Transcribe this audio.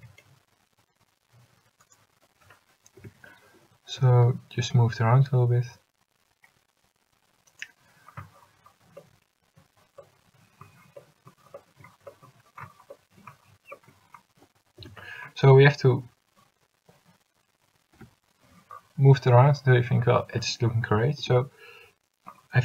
So just move it around a little bit. So we have to move it around until you think, well, it's looking great. So